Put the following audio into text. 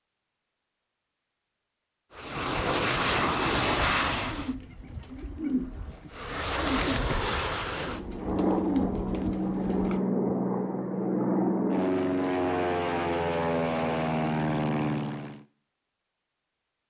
(no speech)